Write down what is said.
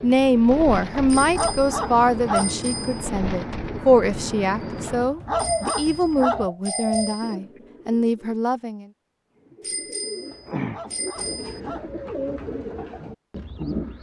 Nay more, her might goes farther than she could send it. For if she act so, the evil mood will wither and die, and leave her loving and